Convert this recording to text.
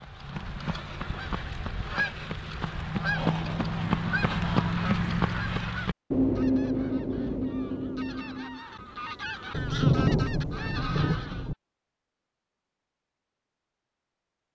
(no speech)